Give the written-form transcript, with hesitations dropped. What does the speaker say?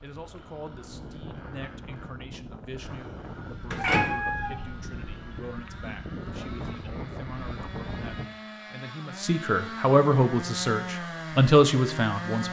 It is also called the steed-necked incarnation of Vishnu, the berserker of the Hindu Trinity, who rode on its back. She was the only thing on earth worth having, and that he must seek her, however hopeless the search, until she was found once